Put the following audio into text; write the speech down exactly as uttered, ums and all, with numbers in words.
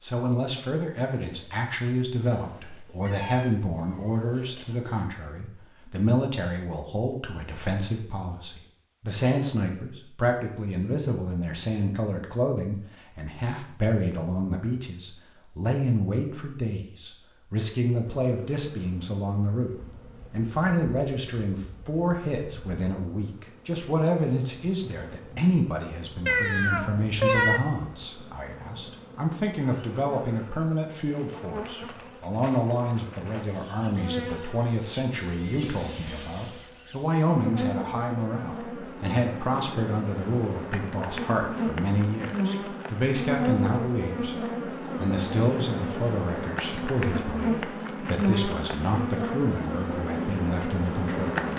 So unless further evidence actually is developed, or the heaven-born orders to the contrary, the military will hold to a defensive policy. The sand snipers, practically invisible in their sand-colored clothing and half buried along the beaches, lay in wait for days, risking the play of disc beams along the route, and finally registering four hits within a week. Just what evidence is there that anybody has been feeding information to the Hans? I asked. I'm thinking of developing a permanent field force, along the lines of the regular armies of the twentieth century you told me about. The Wyomings had a high morale, and had prospered under the rule of Big Boss Hart for many years. The base captain now believes, and the stills of the photo records support his belief, that this was not the crew member who had been left in the control room.